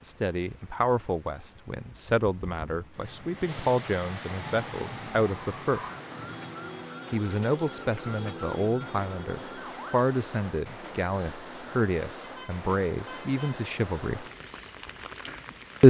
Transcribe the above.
steady and powerful west wind settled the matter by sweeping Paul Jones and his vessels out of the Firth. He was a noble specimen of the old Highlander, far descended, gallant, courteous, and brave, even to chivalry.